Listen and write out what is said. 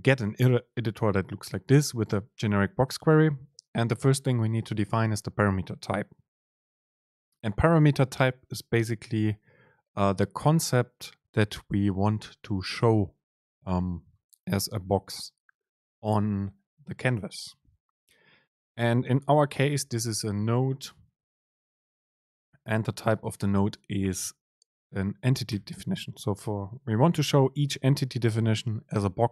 get an editor that looks like this with a generic box query. And the first thing we need to define is the parameter type. And parameter type is basically the concept that we want to show as a box on the canvas. And in our case, this is a node, and the type of the node is an entity definition. So we want to show each entity definition as a box